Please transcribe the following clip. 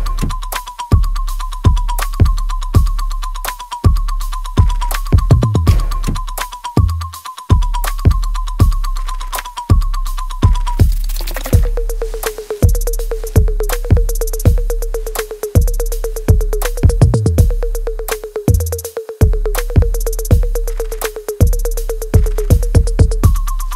(no speech)